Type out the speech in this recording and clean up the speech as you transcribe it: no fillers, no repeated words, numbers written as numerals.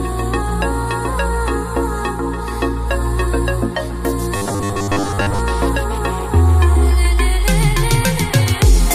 (no speech)